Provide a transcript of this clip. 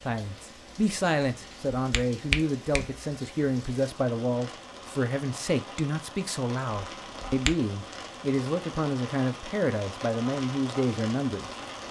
Silence. Be silent, said Andre, who knew the delicate sense of hearing possessed by the walls. For heaven's sake, do not speak so loud. It is looked upon as a kind of paradise by the men whose days are numbered.